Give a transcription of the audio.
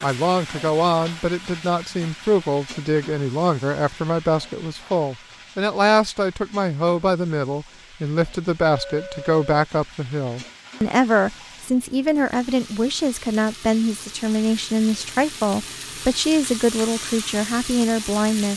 I longed to go on, but it did not seem frugal to dig any longer after my basket was full, and at last I took my hoe by the middle and lifted the basket to go back up the hill. And ever, since even her evident wishes could not bend his determination in this trifle, but she is a good little creature, happy in her blindness,